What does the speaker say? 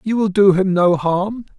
You will do him no harm.